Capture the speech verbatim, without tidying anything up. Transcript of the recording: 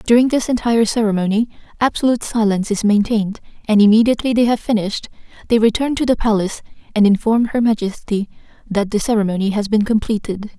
During this entire ceremony, absolute silence is maintained, and immediately they have finished, they return to the palace and inform Her Majesty that the ceremony has been completed.